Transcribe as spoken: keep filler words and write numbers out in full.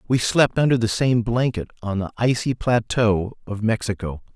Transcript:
We slept under the same blanket on the icy plateau of Mexico.